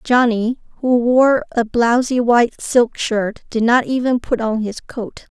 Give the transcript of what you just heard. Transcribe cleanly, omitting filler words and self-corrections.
Johnny, who wore a blousy white silk shirt, did not even put on his coat.